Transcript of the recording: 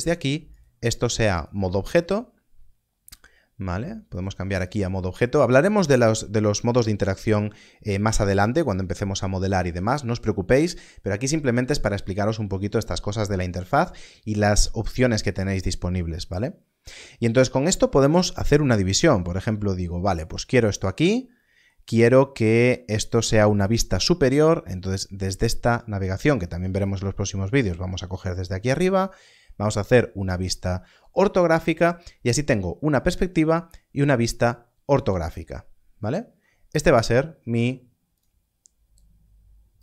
desde aquí esto sea modo objeto. Vale, podemos cambiar aquí a modo objeto. Hablaremos de los modos de interacción más adelante, cuando empecemos a modelar y demás, no os preocupéis, pero aquí simplemente es para explicaros un poquito estas cosas de la interfaz y las opciones que tenéis disponibles, ¿vale? Y entonces con esto podemos hacer una división. Por ejemplo, digo, vale, pues quiero esto aquí, quiero que esto sea una vista superior, entonces desde esta navegación, que también veremos en los próximos vídeos, vamos a coger desde aquí arriba, vamos a hacer una vista ortográfica y así tengo una perspectiva y una vista ortográfica, ¿vale? Este va a ser mi